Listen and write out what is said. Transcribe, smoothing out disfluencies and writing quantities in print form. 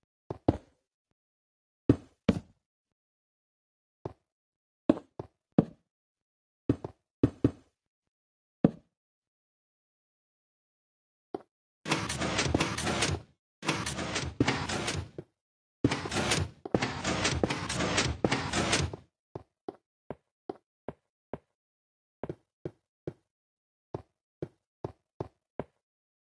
(no speech)